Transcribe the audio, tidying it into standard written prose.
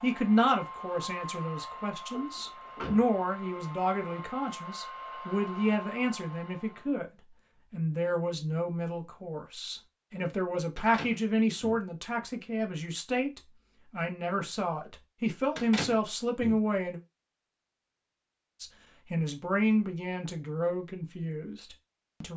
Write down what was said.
He could not, of course, answer those questions, nor, he was doggedly conscious, would he have answered them if he could, and there was no middle course. "And if there was a package of any sort in the taxicab, as you state?" "I never saw it." He felt himself slipping away into and his brain began to grow confused.